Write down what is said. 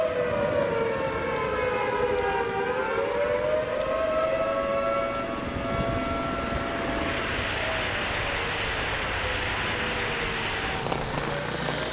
(no speech)